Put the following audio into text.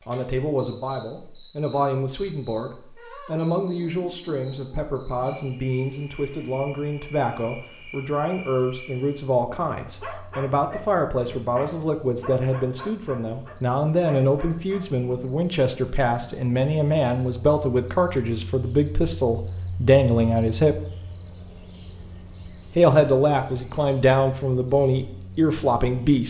On the table was a Bible, and a volume of Swedenborg, and among the usual strings of pepper pods and beans and twisted long green tobacco were drying herbs and roots of all kinds, and about the fireplace were bottles of liquids that had been stewed from them. Now and then an open feudsman with a Winchester passed, and many a man was belted with cartridges for the big pistol dangling at his hip. Hale had to laugh as he climbed down from the bony, ear-flopping beast.